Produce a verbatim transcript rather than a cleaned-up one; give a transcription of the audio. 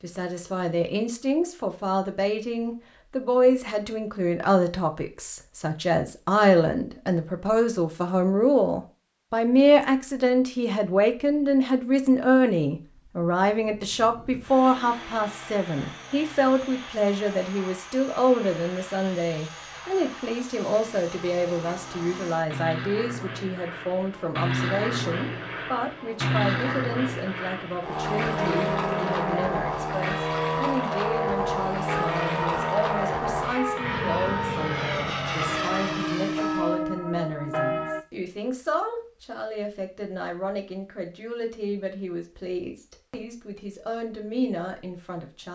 To satisfy their instincts for father baiting, the boys had to include other topics, such as Ireland and the proposal for Home Rule. By mere accident he had wakened and had risen early, arriving at the shop before half past seven. He felt with pleasure that he was still older than the Sunday, and it pleased him also to be able thus to utilise ideas which he had formed from observation, but which by diffidence and lack of opportunity he had never expressed. And indeed, when Charlie smiled, he was almost precisely the old Sunday, despite his metropolitan mannerisms. "You think so?" Charlie affected an ironic incredulity, but he was pleased. Pleased with his own demeanour in front of Charlie.